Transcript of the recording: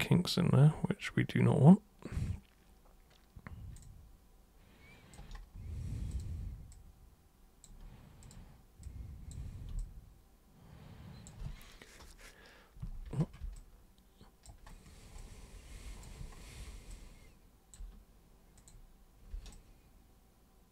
kinks in there, which we do not want.